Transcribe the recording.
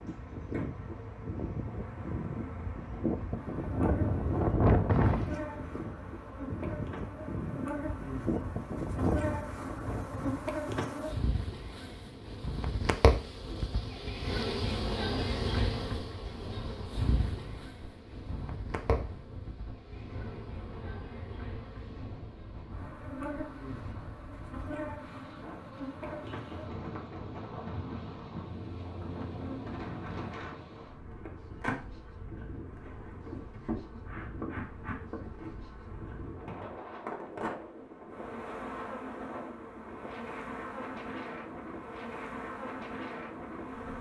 (no speech)